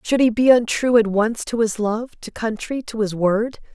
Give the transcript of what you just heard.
Should he be untrue at once to his love, to country, to his word?